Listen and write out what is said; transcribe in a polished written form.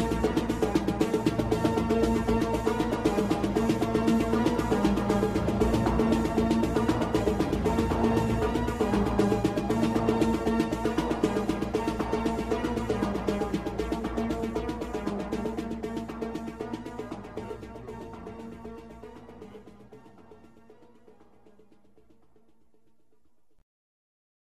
(no speech)